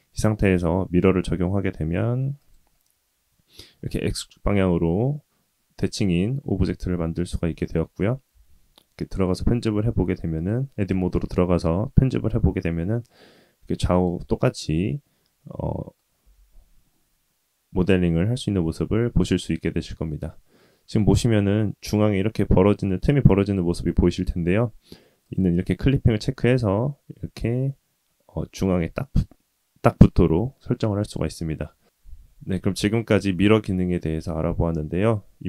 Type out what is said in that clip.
이 상태에서 미러를 적용하게 되면 이렇게 X방향으로 대칭인 오브젝트를 만들 수가 있게 되었고요. 이렇게 들어가서 편집을 해보게 되면은 에딧 모드로 들어가서 편집을 해보게 되면은 이렇게 좌우 똑같이 모델링을 할 수 있는 모습을 보실 수 있게 되실 겁니다. 지금 보시면은 중앙에 이렇게 틈이 벌어지는 모습이 보이실 텐데요. 이는 이렇게 클리핑을 체크해서 이렇게 중앙에 딱 붙도록 설정을 할 수가 있습니다. 네, 그럼 지금까지 미러 기능에 대해서 알아보았는데요. 이